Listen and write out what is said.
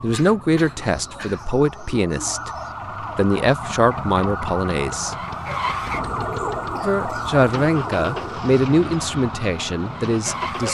There was no greater test for the poet-pianist than the F-sharp minor Polonaise. However, Czerwenka made a new instrumentation that is